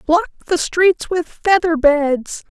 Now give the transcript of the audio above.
Block the streets with feather beds.